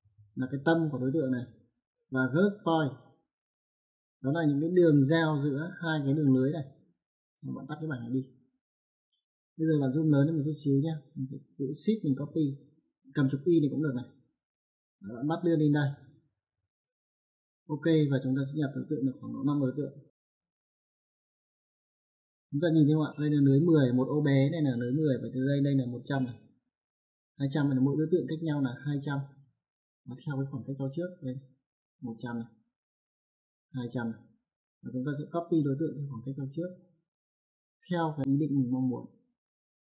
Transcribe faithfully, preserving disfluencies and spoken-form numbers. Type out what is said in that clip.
là cái tâm của đối tượng này, và ghost point đó là những cái đường giao giữa hai cái đường lưới này. Bạn tắt cái bảng này đi. Bây giờ bạn zoom lớn lên một chút xíu nhé. Mình sẽ giữ shift mình copy, cầm chụp y này cũng được này. Đó, bạn bắt đưa lên đây. Ok, và chúng ta sẽ nhập đối tượng được khoảng năm đối tượng. Chúng ta nhìn thấy không ạ? Đây là lưới mười, một ô bé này là lưới mười, và từ đây đây là một trăm này. hai trăm này là mỗi đối tượng cách nhau là hai trăm. Nó theo cái khoảng cách nhau trước đây. một trăm này. hai trăm này. Và chúng ta sẽ copy đối tượng theo khoảng cách nhau trước theo cái ý định mình mong muốn.